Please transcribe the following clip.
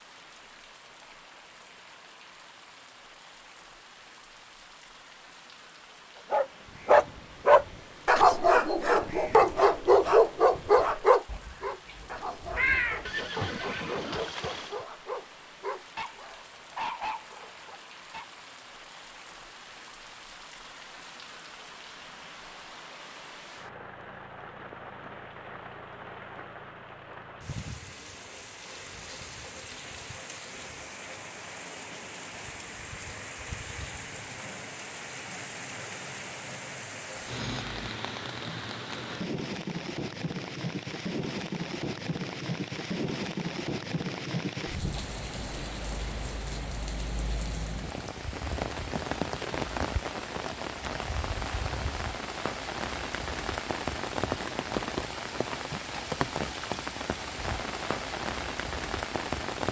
(no speech)